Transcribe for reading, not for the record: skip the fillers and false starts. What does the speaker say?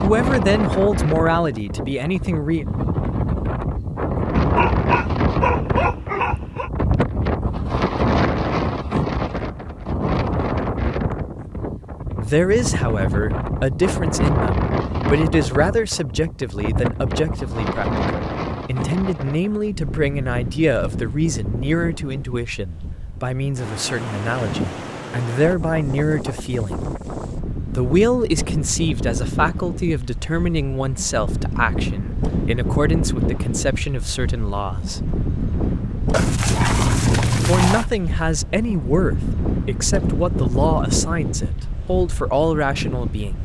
Whoever then holds morality to be anything real. There is, however, a difference in them, but it is rather subjectively than objectively practical, intended namely to bring an idea of the reason nearer to intuition by means of a certain analogy, and thereby nearer to feeling. The will is conceived as a faculty of determining oneself to action in accordance with the conception of certain laws. For nothing has any worth except what the law assigns it, hold for all rational beings.